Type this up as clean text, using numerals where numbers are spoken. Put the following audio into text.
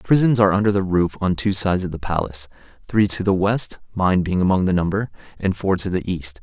Prisons are under the roof on 2 sides of the palace, 3 to the west, mine being among the number, and 4 to the east.